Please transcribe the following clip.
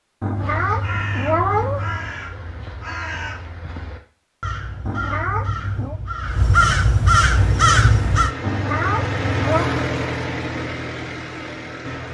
(no speech)